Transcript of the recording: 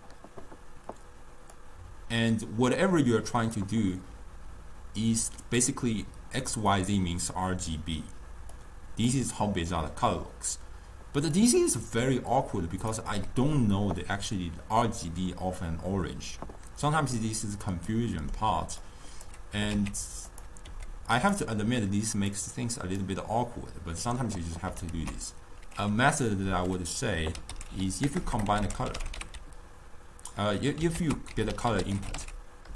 And whatever you're trying to do is basically XYZ means RGB. This is how Bezier the color looks. But this is very awkward because I don't know the RGB of an orange. Sometimes this is the confusion part. And I have to admit this makes things a little bit awkward, but sometimes you just have to do this. A method that I would say is if you combine the color, if you get a color input,